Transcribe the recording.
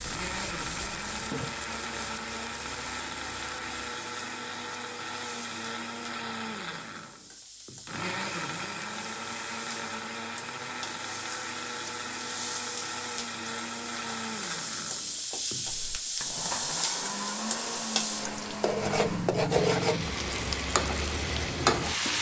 (no speech)